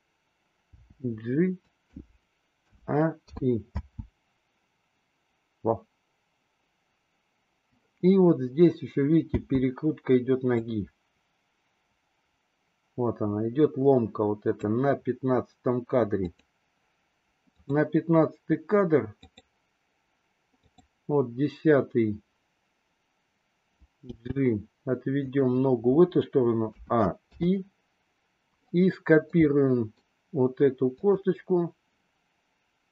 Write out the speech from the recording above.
drzwi, и во. И вот здесь еще, видите, перекрутка идет ноги. Вот она, идет ломка вот эта на 15 кадре. На 15 кадр, вот 10-й джим, отведем ногу в эту сторону, и скопируем вот эту косточку